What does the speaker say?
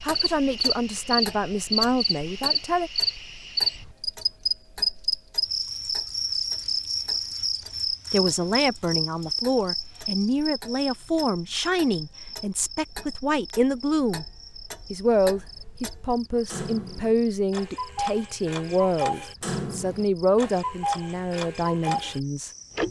How could I make you understand about Miss Mildmay without telling... There was a lamp burning on the floor, and near it lay a form, shining and specked with white in the gloom. His world, his pompous, imposing, dictating world, suddenly rolled up into narrower dimensions.